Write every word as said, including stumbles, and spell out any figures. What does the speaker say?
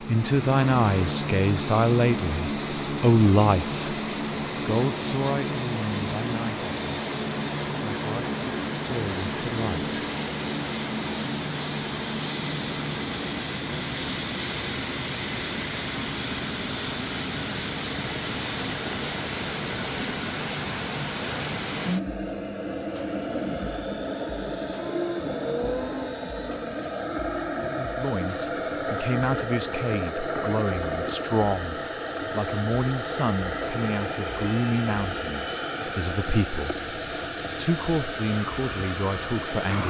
Into thine eyes gazed I lately, O life! Gold saw I in thy night eyes, my heart stood still with delight. Loins, and came out of his cave, glowing and strong, like a morning sun coming out of gloomy mountains, as of the people. Too coarsely and cordially do I talk for angry